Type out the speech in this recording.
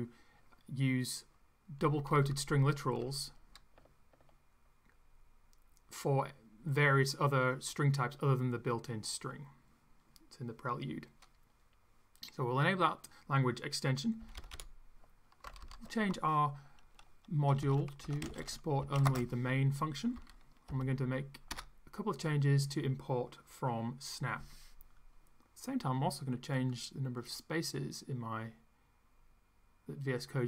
use double quoted string literals for various other string types other than the built-in string. It's in the prelude. So we'll enable that language extension. We'll change our module to export only the main function, and we're going to make a couple of changes to import from Snap. At the same time, I'm also going to change the number of spaces in my VS Code